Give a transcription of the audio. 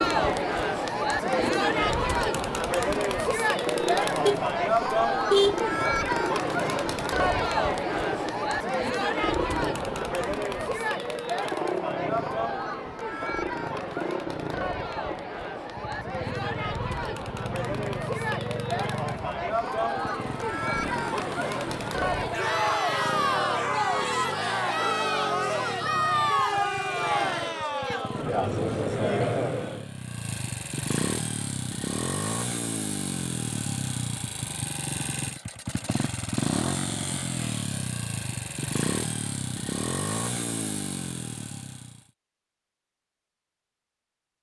Ja, so ist es.